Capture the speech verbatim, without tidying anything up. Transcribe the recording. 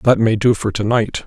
That may do for tonight.